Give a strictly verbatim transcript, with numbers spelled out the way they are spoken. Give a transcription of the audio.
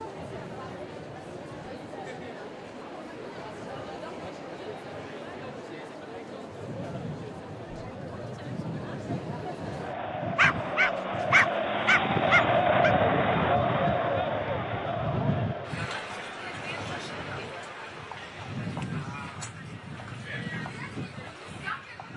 (no speech)